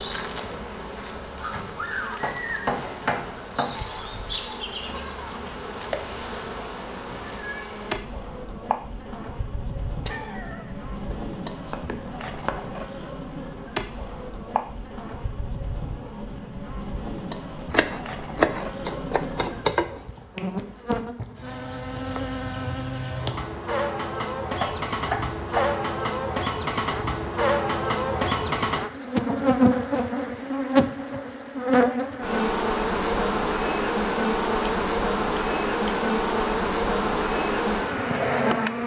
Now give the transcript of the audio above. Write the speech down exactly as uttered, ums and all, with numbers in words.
(no speech)